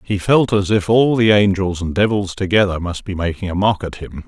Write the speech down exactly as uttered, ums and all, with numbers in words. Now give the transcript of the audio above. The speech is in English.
He felt as if all the angels and devils together must be making a mock at him.